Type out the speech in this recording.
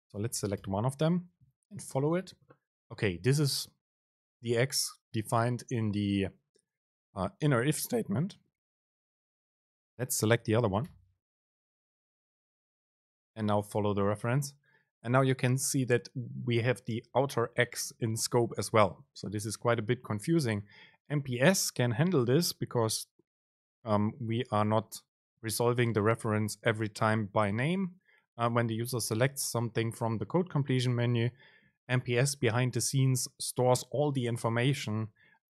So let's select one of them and follow it. Okay, this is the x defined in the inner if statement. Let's select the other one. And now follow the reference. And now you can see that we have the outer x in scope as well. So this is quite a bit confusing. MPS can handle this because we are not resolving the reference every time by name. When the user selects something from the code completion menu, MPS behind the scenes stores all the information